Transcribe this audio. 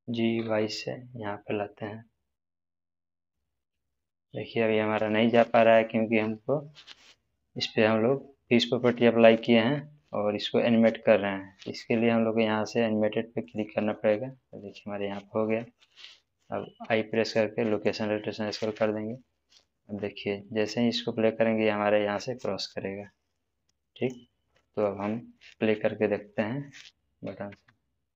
जी 22 से यहाँ पे लाते हैं। देखिए अभी हमारा नहीं जा पा रहा है क्योंकि हमको इस पर हम लोग फिश प्रॉपर्टी अप्लाई किए हैं और इसको एनिमेट कर रहे हैं। इसके लिए हम लोग यहाँ से एनिमेटेड पे क्लिक करना पड़ेगा। तो देखिए हमारे यहाँ पे हो गया। अब आई प्रेस करके लोकेशन रोटेशन स्क्रॉल कर देंगे। अब देखिए जैसे ही इसको प्ले करेंगे हमारे यहाँ से क्रॉस करेगा। ठीक, तो अब हम प्ले करके देखते हैं बटन से।